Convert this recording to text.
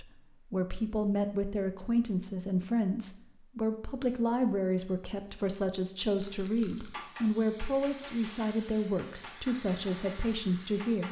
where people met with their acquaintances and friends, where public libraries were kept for such as chose to read, and where poets recited their works to such as had patience to hear.